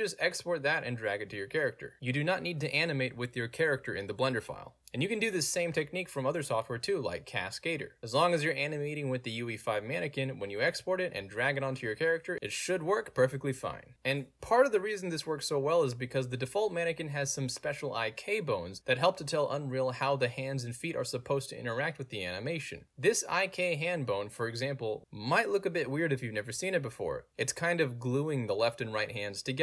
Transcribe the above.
Just export that and drag it to your character. You do not need to animate with your character in the Blender file. And you can do this same technique from other software too, like Cascader. As long as you're animating with the UE5 mannequin, when you export it and drag it onto your character, it should work perfectly fine. And part of the reason this works so well is because the default mannequin has some special IK bones that help to tell Unreal how the hands and feet are supposed to interact with the animation. This IK hand bone, for example, might look a bit weird if you've never seen it before. It's kind of gluing the left and right hands together.